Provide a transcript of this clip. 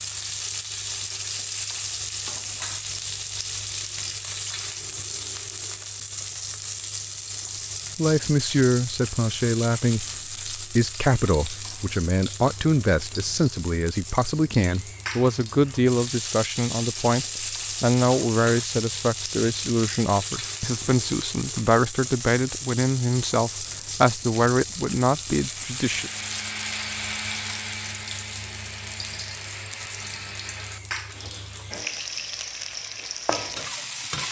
"Life, monsieur," said Planchet, laughing, "is capital, which a man ought to invest as sensibly as he possibly can." There was a good deal of discussion on the point, and no very satisfactory solution offered. Mrs. Bensusan, the barrister, debated within himself as to whether it would not be judicious